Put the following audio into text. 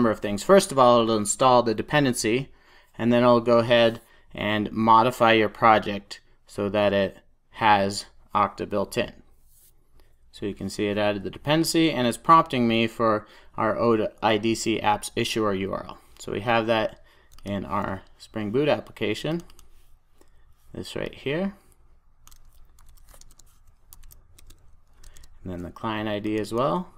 number of things. First of all, it'll install the dependency, and then it'll go ahead and modify your project so that it has Okta built in. So you can see it added the dependency, and it's prompting me for our OIDC apps issuer URL. So we have that in our Spring Boot application, this right here. And then the client ID as well.